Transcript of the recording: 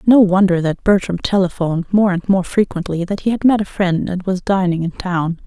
No wonder that Bertram telephoned more and more frequently that he had met a friend and was dining in town.